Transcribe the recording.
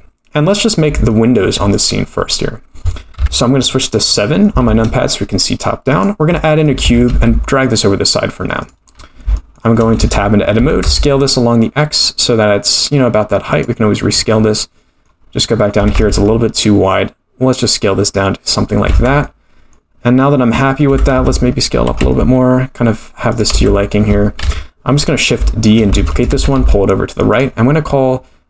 And let's just make the windows on the scene first here. So I'm going to switch to 7 on my numpad so we can see top down. We're going to add in a cube and drag this over the side for now. I'm going to tab into edit mode, scale this along the X so that it's, about that height. We can always rescale this. Just go back down here. It's a little bit too wide. Let's just scale this down to something like that. And now that I'm happy with that, let's maybe scale it up a little bit more, kind of have this to your liking here. I'm just going to Shift D and duplicate this one, pull it over to the right. I'm going to call